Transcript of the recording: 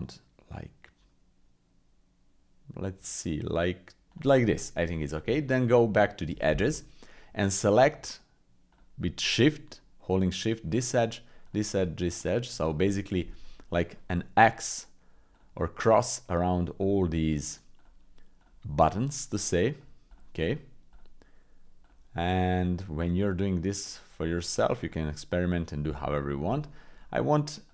like, let's see, like this, I think is okay. Then go back to the edges and select with shift, holding shift, this edge, this edge, this edge. So basically like an X or cross around all these buttons to say, okay. And when you're doing this for yourself, you can experiment and do however you want. I want